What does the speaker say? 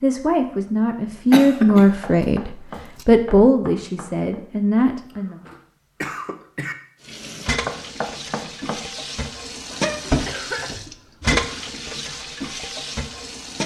His wife was not afeared nor afraid, but boldly she said, and that anon.